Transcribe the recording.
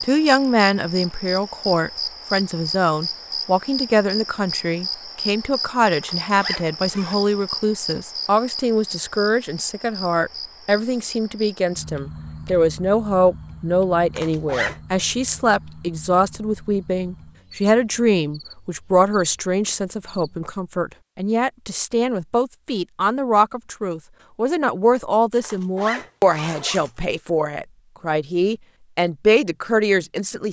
2 young men of the imperial court, friends of his own, walking together in the country, came to a cottage inhabited by some holy recluses. Augustine was discouraged and sick at heart. Everything seemed to be against him. There was no hope, no light anywhere. As she slept, exhausted with weeping, she had a dream which brought her a strange sense of hope and comfort. And yet, to stand with both feet on the rock of truth, was it not worth all this and more? "Your head shall pay for it," cried he, and bade the courtiers instantly